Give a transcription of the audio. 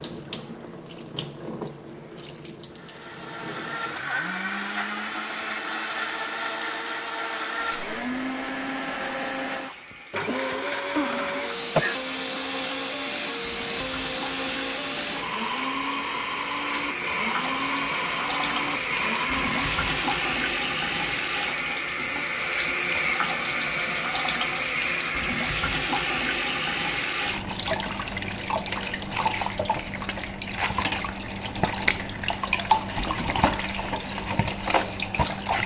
(no speech)